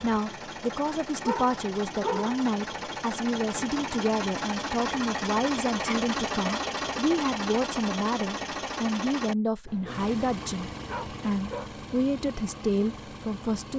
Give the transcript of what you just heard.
Now, the cause of his departure was that one night, as we were sitting together and talking of wives and children to come, we had words on the matter, and he went off in high dudgeon, and related his tale from first to